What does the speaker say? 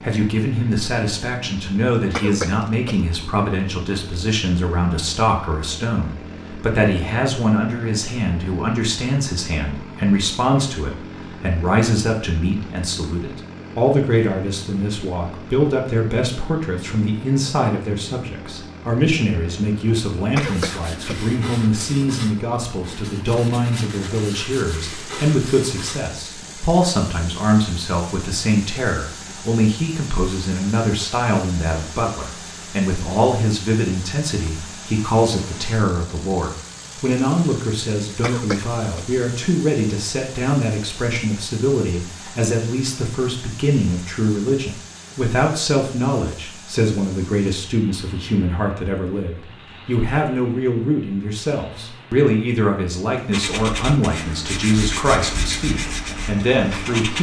Have you given him the satisfaction to know that he is not making his providential dispositions around a stock or a stone, but that he has one under his hand who understands his hand and responds to it and rises up to meet and salute it? All the great artists in this walk build up their best portraits from the inside of their subjects. Our missionaries make use of lantern slides to bring home the scenes in the Gospels to the dull minds of their village hearers, and with good success. Paul sometimes arms himself with the same terror, only he composes in another style than that of Butler, and with all his vivid intensity, he calls it the terror of the Lord. When an onlooker says, "Don't revile," we are too ready to set down that expression of civility as at least the first beginning of true religion. Without self-knowledge, says one of the greatest students of the human heart that ever lived, you have no real root in yourselves. Really, either of his likeness or unlikeness to Jesus Christ we speak, and then through